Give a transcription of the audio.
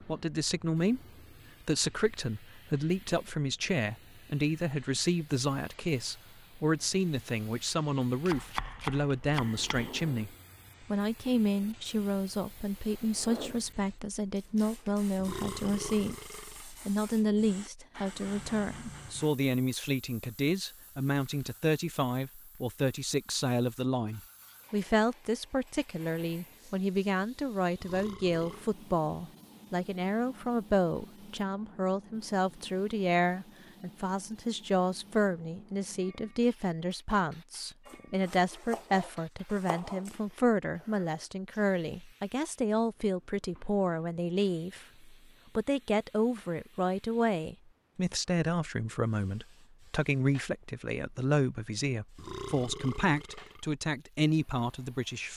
What did this signal mean? That Sir Crichton had leaped up from his chair and either had received the Zayat kiss or had seen the thing which someone on the roof had lowered down the straight chimney. When I came in, she rose up and paid me such respect as I did not well know how to receive, and not in the least how to return. Saw the enemy's fleet in Cadiz, amounting to 35 or 36 sail of the line. We felt this particularly when he began to write about Yale football. Like an arrow from a bow, Cham hurled himself through the air and fastened his jaws firmly in the seat of the offender's pants, in a desperate effort to prevent him from further molesting Curly. I guess they all feel pretty poor when they leave, but they get over it right away. Smith stared after him for a moment, tugging reflectively at the lobe of his ear, force compact to attack any part of the British